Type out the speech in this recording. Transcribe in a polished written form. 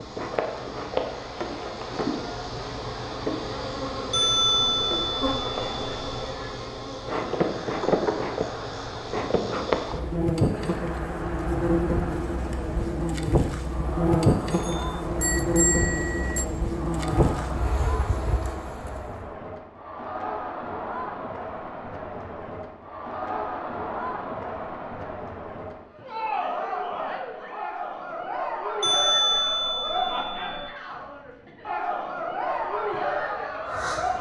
(no speech)